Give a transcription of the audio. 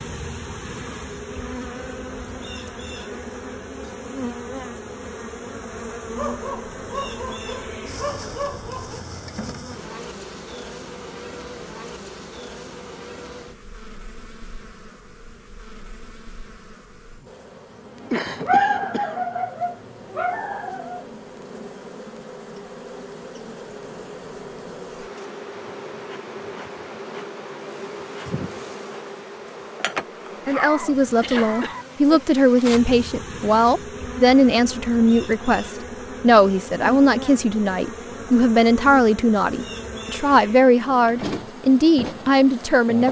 And Elsie was left alone. He looked at her with an impatient, "Well?" Then, in answer to her mute request, "No," he said, "I will not kiss you tonight. You have been entirely too naughty. Try very hard. Indeed, I am determined never